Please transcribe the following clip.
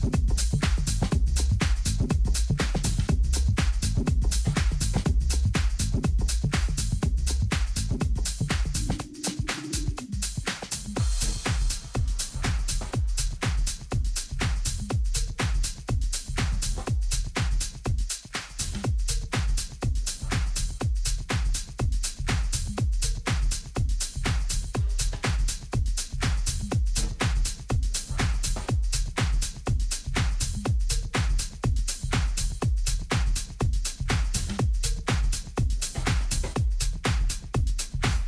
(no speech)